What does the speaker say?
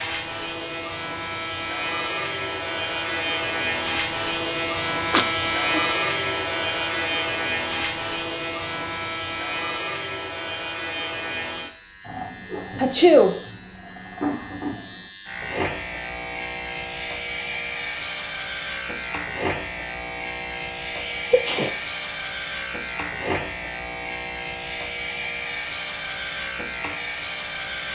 Achoo!